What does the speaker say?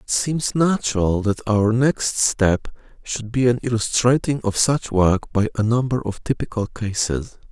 It seems natural that our next step should be an illustrating of such work by a number of typical cases.